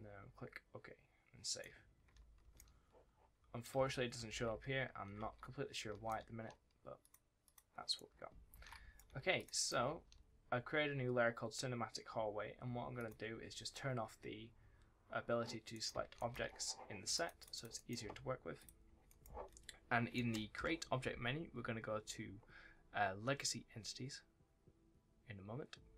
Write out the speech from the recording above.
Then click OK and save. Unfortunately, it doesn't show up here. I'm not completely sure why at the minute, but that's what we got. Okay, so I've created a new layer called Cinematic Hallway, and what I'm going to do is just turn off the ability to select objects in the set so it's easier to work with. And in the Create Object menu, we're going to go to Legacy Entities in a moment.